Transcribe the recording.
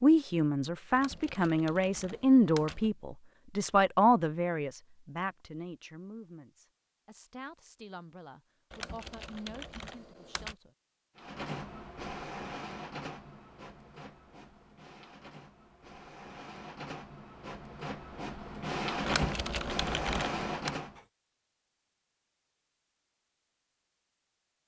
We humans are fast becoming a race of indoor people, despite all the various back-to-nature movements. A stout steel umbrella would offer no comfortable shelter.